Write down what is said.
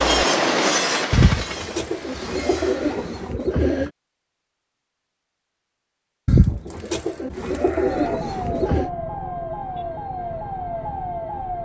(no speech)